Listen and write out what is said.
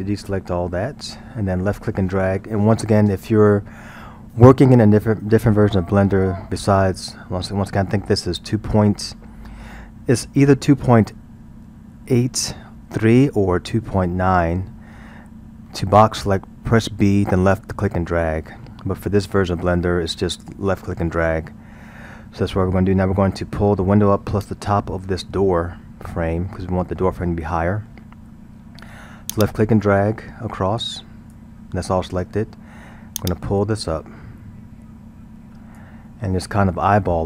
Deselect all that and then left click and drag. And once again, if you're working in a different version of Blender besides, once again, I think this is it's either 2.83 or 2.9. To box select, press B, then left click and drag. But for this version of Blender, it's just left click and drag. So that's what we're going to do. Now we're going to pull the window up plus the top of this door frame because we want the door frame to be higher. So left click and drag across. That's all selected. I'm going to pull this up and just kind of eyeball